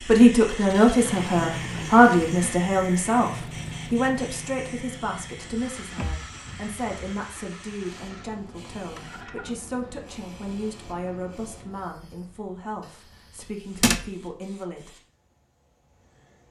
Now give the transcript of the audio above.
But he took no notice of her, hardly of Mr. Hale himself. He went up straight with his basket to Mrs. Hale, and said in that subdued and gentle tone which is so touching when used by a robust man in full health, speaking to a feeble invalid,